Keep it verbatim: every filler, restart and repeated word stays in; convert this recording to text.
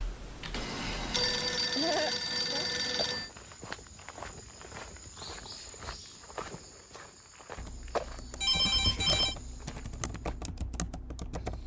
(no speech)